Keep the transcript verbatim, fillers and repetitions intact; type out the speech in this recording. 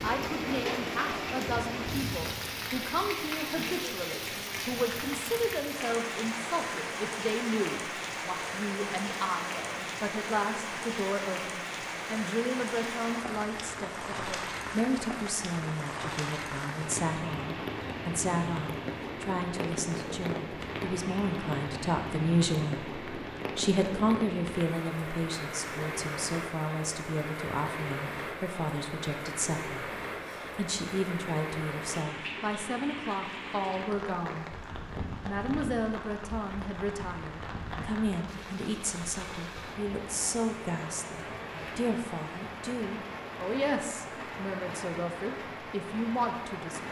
I could name half a dozen people who come here habitually who would consider themselves insulted if they knew what you and I know. But at last the door opened, and Julie Le Breton's light step approached. Mary took her slowly after he had gone and sat on, and sat on, trying to listen to Joe, who was more inclined to talk than usual. She had conquered her feeling of impatience towards him so far as to be able to offer him her father's rejected supper, and she even tried to eat herself. By seven o'clock, all were gone. Mademoiselle Le Breton had retired. Come in and eat some supper. You look so ghastly. Dear father, do. Oh yes, murmured Sir Wilfrid, if you want to discuss.